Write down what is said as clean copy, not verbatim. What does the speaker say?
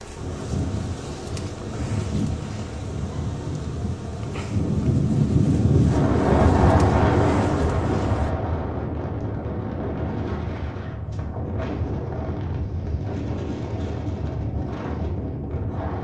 (no speech)